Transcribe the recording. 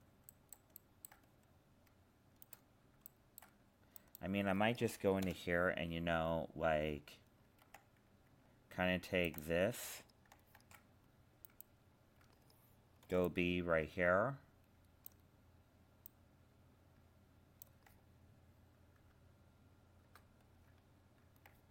I mean, I might just go into here and, you know, like, kind of take this, go B right here,